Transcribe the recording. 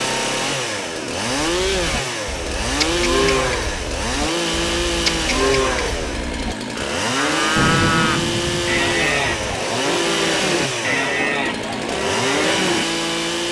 (no speech)